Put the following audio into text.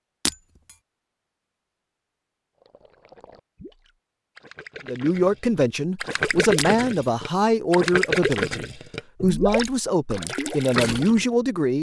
The New York Convention was a man of a high order of ability, whose mind was open in an unusual degree